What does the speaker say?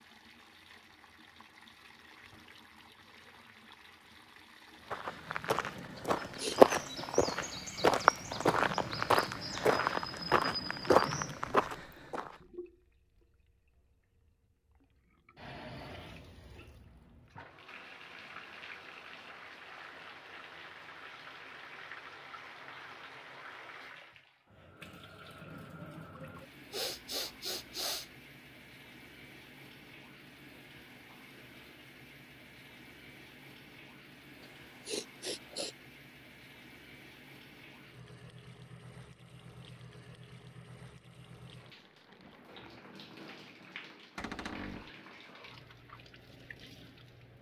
(no speech)